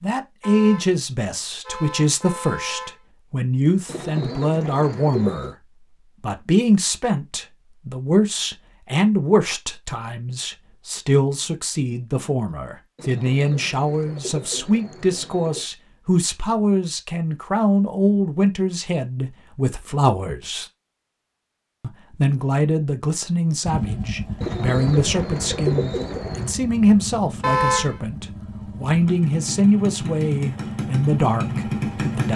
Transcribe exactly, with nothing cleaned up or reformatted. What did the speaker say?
That age is best which is the first, when youth and blood are warmer, but being spent, the worse and worst times still succeed the former. Thynian showers of sweet discourse, whose powers can crown old winter's head with flowers. Then glided the glistening savage, bearing the serpent skin, and seeming himself like a serpent, winding his sinuous way in the dark